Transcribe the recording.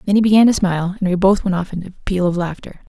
Then he began to smile, and we both went off into a peal of laughter.